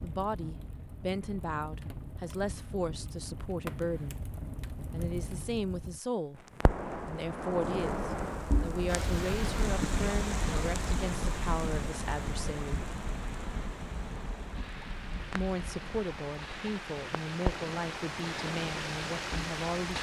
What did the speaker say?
The body, bent and bowed, has less force to support a burden, and it is the same with the soul, and therefore it is that we are to raise her up firm and erect against the power of this adversary. More insupportable and painful an immortal life would be to man than what we have already